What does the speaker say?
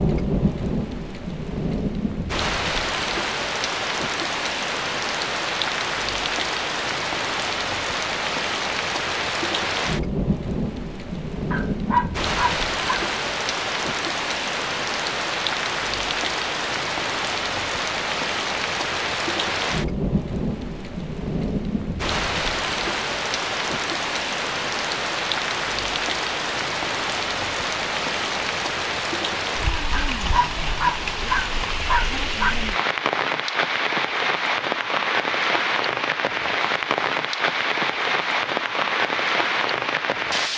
(no speech)